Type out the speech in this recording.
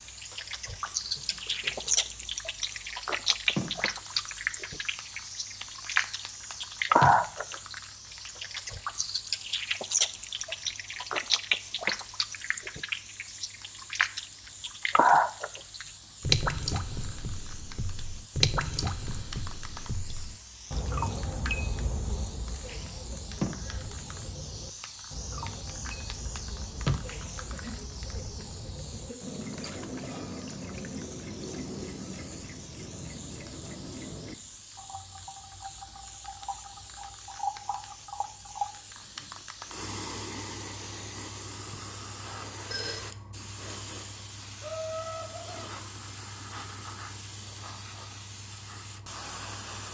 (no speech)